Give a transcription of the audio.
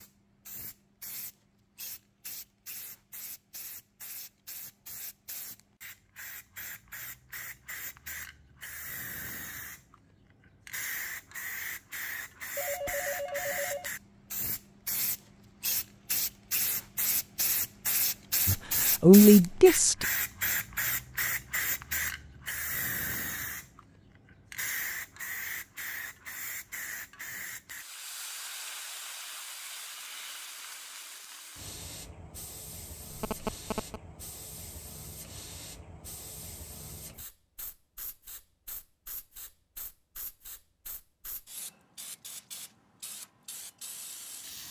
Only distant.